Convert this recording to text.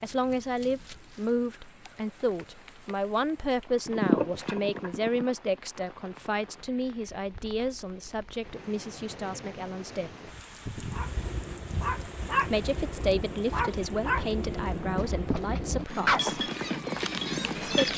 As long as I lived, moved, and thought, my one purpose now was to make Miserrimus Dexter confide to me his ideas on the subject of Mrs. Eustace Macallan's death. Major Fitz David lifted his well-painted eyebrows in polite surprise. "But